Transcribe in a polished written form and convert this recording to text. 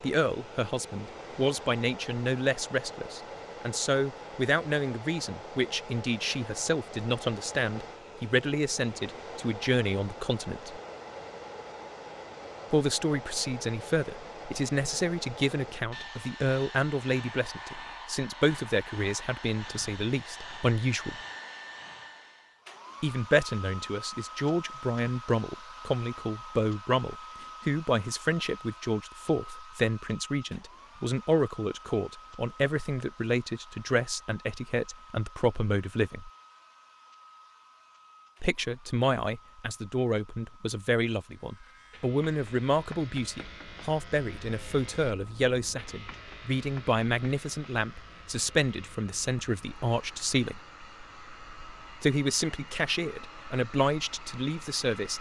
The Earl, her husband, was by nature no less restless, and so, without knowing the reason, which indeed she herself did not understand, he readily assented to a journey on the continent. Before the story proceeds any further, it is necessary to give an account of the Earl and of Lady Blessington, since both of their careers had been, to say the least, unusual. Even better known to us is George Brian Brummell, commonly called Beau Brummell, who, by his friendship with George IV, then Prince Regent, was an oracle at court on everything that related to dress and etiquette and the proper mode of living. The picture, to my eye, as the door opened, was a very lovely one. A woman of remarkable beauty, half buried in a fauteuil of yellow satin, reading by a magnificent lamp suspended from the centre of the arched ceiling. So he was simply cashiered and obliged to leave the service